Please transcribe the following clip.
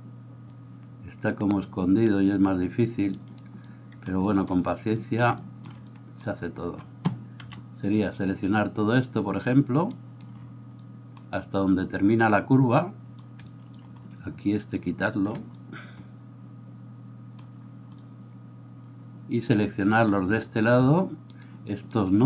Está como escondido y es más difícil, pero bueno, con paciencia se hace todo. Sería seleccionar todo esto, por ejemplo, hasta donde termina la curva. Aquí quitarlo y seleccionar los de este lado, estos no.